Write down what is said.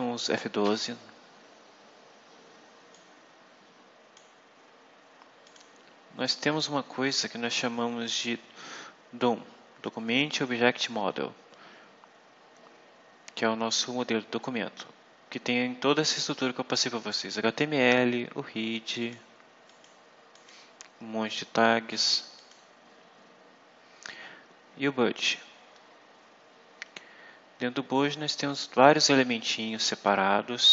Vamos F12. Nós temos uma coisa que nós chamamos de DOM, Document Object Model, que é o nosso modelo de documento, que tem toda essa estrutura que eu passei para vocês, HTML, o head, um monte de tags e o body. Dentro do body nós temos vários elementinhos separados